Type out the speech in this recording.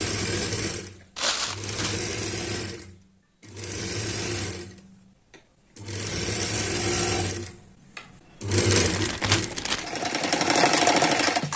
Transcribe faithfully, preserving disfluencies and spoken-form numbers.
(no speech)